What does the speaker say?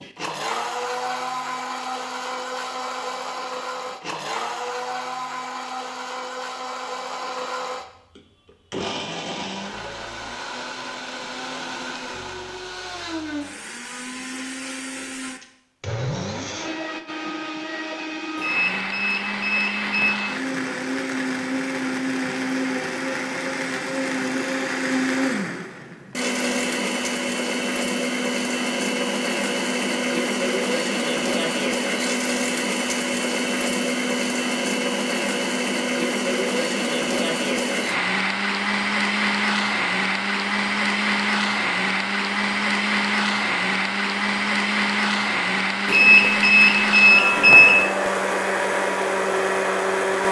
(no speech)